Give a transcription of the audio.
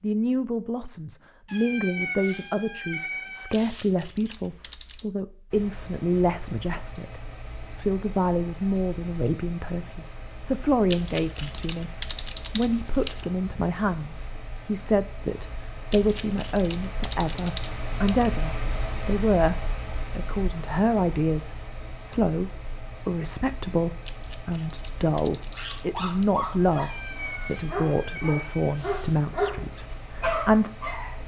the innumerable blossoms mingling with those of other trees scarcely less beautiful, although infinitely less majestic, filled the valley with more than Arabian perfume. Sir Florian gave them to me. When he put them into my hands, he said that they were to be my own for ever and ever. They were, according to her ideas, slow, respectable, and dull. It was not love that had brought Lord Fawn to Mount Street, and